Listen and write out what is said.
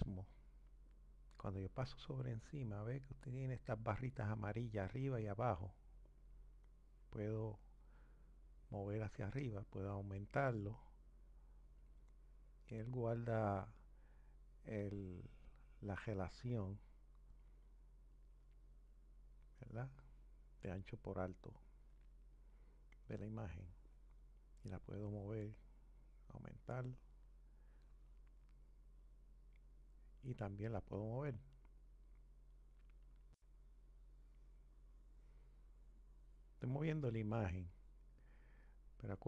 átomo. Cuando yo paso sobre encima, ve que usted tiene estas barritas amarillas arriba y abajo. Puedo mover hacia arriba, puedo aumentarlo. Él guarda la relación, ¿verdad?, de ancho por alto de la imagen, y la puedo mover, aumentar, y también la puedo mover. Estoy moviendo la imagen, pero